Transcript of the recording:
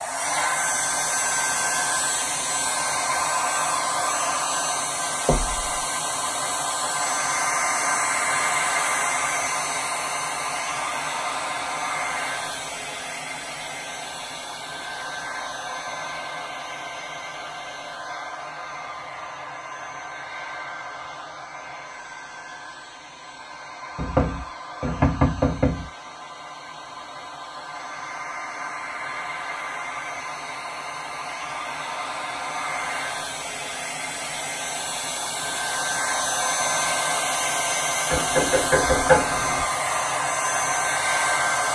(no speech)